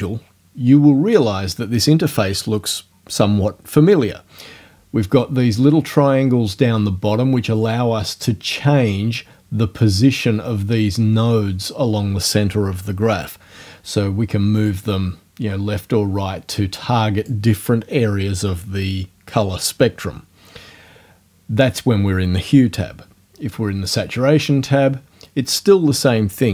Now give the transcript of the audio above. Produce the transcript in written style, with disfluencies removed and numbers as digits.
you will realize that this interface looks somewhat familiar. We've got these little triangles down the bottom which allow us to change the position of these nodes along the center of the graph. So we can move them, left or right to target different areas of the color spectrum. That's when we're in the hue tab. If we're in the saturation tab, it's still the same thing.